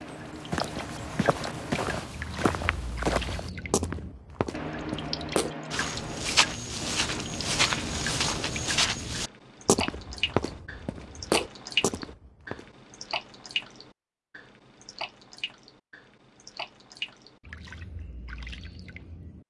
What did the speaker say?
(no speech)